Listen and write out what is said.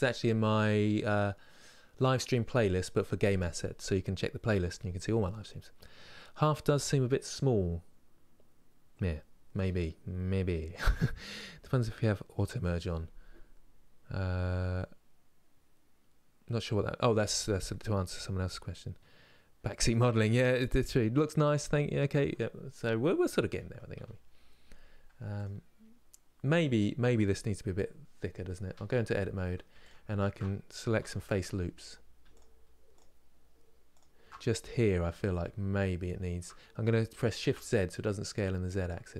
It's actually in my live stream playlist, but for game assets, so you can check the playlist and you can see all my live streams. Half does seem a bit small. Yeah, maybe. Depends if you have auto merge on. Not sure what that. Oh, that's to answer someone else's question. Backseat modelling, yeah, it's true. It looks nice. Thank you. Okay, yeah. So we're sort of getting there, I think, aren't we? Maybe this needs to be a bit thicker, doesn't it? I'll go into edit mode, and I can select some face loops. Just here, I feel like maybe it needs. I'm going to press Shift Z so it doesn't scale in the Z axis.